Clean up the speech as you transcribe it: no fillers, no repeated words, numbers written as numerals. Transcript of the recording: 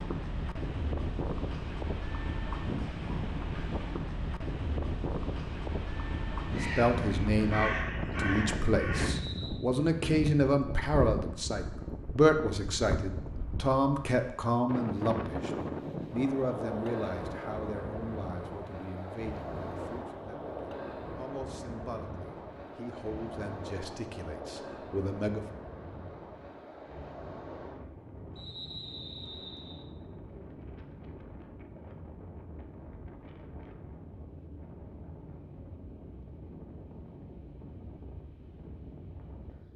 He spelled his name out to each place. It was an occasion of unparalleled excitement. Bert was excited. Tom kept calm and lumpish. Neither of them realized how their own lives were to be invaded by the fruits of that day. Almost symbolically, he holds and gesticulates with a megaphone.